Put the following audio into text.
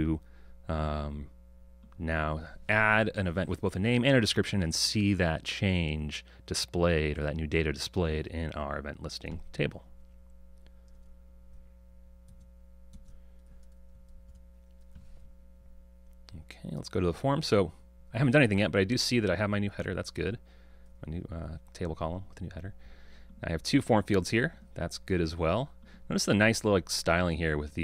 now add an event with both a name and a description and see that change displayed, or that new data displayed in our event listing table. Okay, let's go to the form. So I haven't done anything yet, but I do see that I have my new header. That's good. My new table column with a new header. I have 2 form fields here. That's good as well. Notice the nice little styling here with